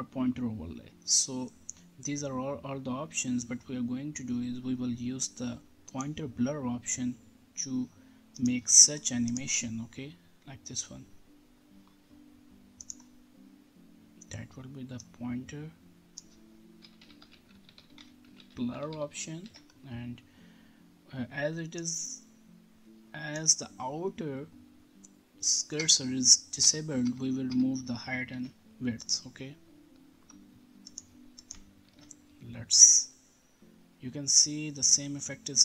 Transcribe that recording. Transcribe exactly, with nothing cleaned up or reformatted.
pointer overlay. So these are all, all the options, but we are going to do is we will use the pointer blur option to make such animation, okay, like this one. That will be the pointer blur option, and uh, as it is, as the outer cursor is disabled, we will remove the height and width, okay. Let's, you can see the same effect is